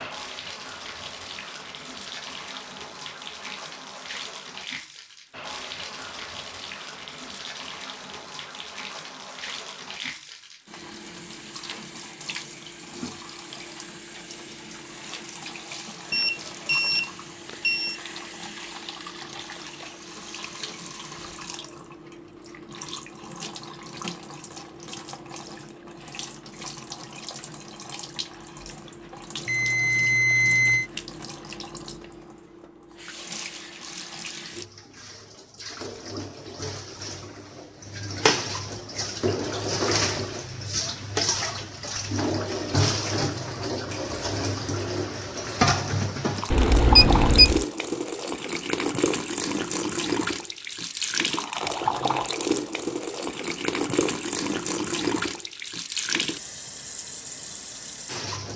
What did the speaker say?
(no speech)